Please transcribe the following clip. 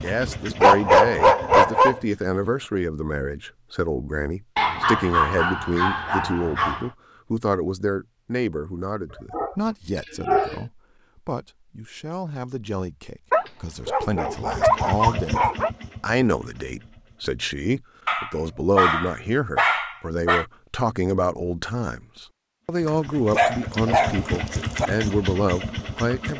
Yes, this very day is the 50th anniversary of the marriage, said old Granny, sticking her head between the two old people, who thought it was their neighbor who nodded to them. Not yet, said the girl, but you shall have the jelly cake, because there's plenty to last all day. I know the date, said she, but those below did not hear her, for they were talking about old times. They all grew up to be honest people and were beloved by